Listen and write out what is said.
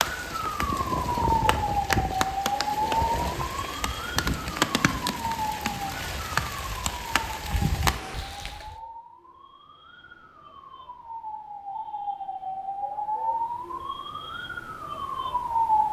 (no speech)